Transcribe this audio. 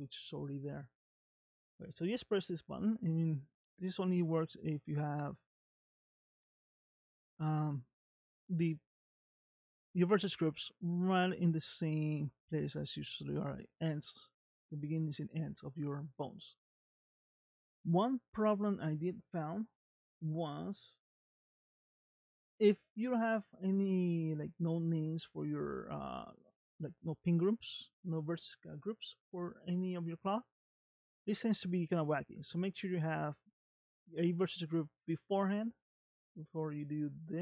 which is already there. Okay, so just press this button. I mean, this only works if you have your vertex groups run in the same place as your ends, the beginnings and ends of your bones. One problem I did found was if you don't have any like no names for your like no pin groups, no vertex groups for any of your cloth, this tends to be kind of wacky. So make sure you have a vertex group beforehand before you do this.